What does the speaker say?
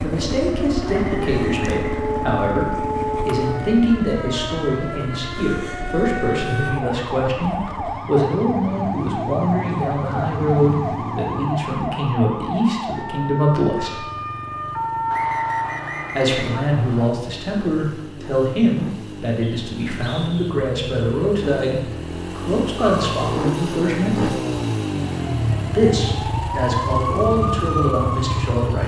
The mistake his vindicators made, however, is in thinking that his story and his hero, the first person whom he must question, was an old man who was wandering down the high road that leads from the kingdom of the east to the kingdom of the west. As for the man who lost his temper, tell him that it is to be found in the grass by the roadside, close by the spot where he first met him. This has caused all the trouble about Mr. Shaw's writing.